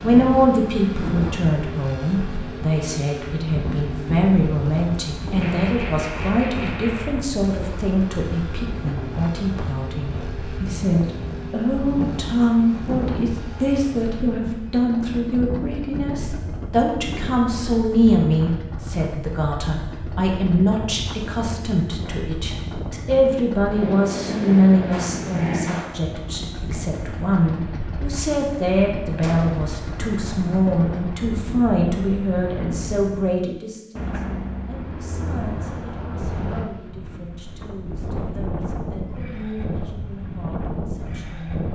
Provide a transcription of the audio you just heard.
When all the people returned home, they said it had been very romantic and that it was quite a different sort of thing to a picnic or tea party. He said, "Oh, Tom, what is this that you have done through your greediness?" "Don't come so near me," said the garter. "I am not accustomed to it." Everybody was unanimous on the subject except one, who said that the bell was too small and too fine to be heard at so great a distance, and besides it was very different tones to those that could move a human heart in such a